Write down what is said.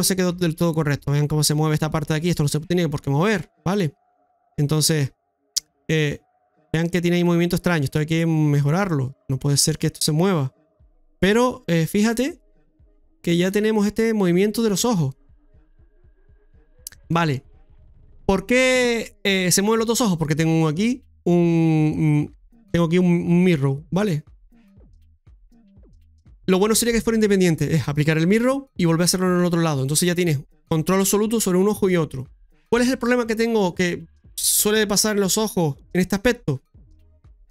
se quedó del todo correcto. Vean cómo se mueve esta parte de aquí. Esto no se tiene por qué mover, ¿vale? Entonces, vean que tiene ahí movimiento extraño. Esto hay que mejorarlo. No puede ser que esto se mueva. Pero fíjate que ya tenemos este movimiento de los ojos. Vale. ¿Por qué se mueven los dos ojos? Porque tengo aquí un mirror, ¿vale? Lo bueno sería que fuera independiente. Es aplicar el mirror y volver a hacerlo en el otro lado. Entonces ya tienes control absoluto sobre un ojo y otro. ¿Cuál es el problema que tengo que suele pasar en los ojos en este aspecto?